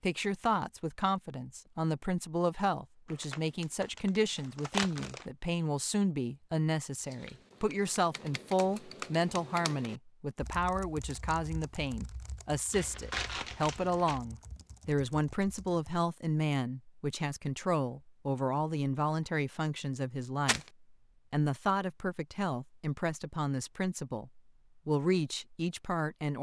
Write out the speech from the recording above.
Fix your thoughts with confidence on the principle of health, which is making such conditions within you that pain will soon be unnecessary. Put yourself in full mental harmony with the power which is causing the pain. Assist it. Help it along. There is one principle of health in man which has control over all the involuntary functions of his life, and the thought of perfect health impressed upon this principle will reach each part and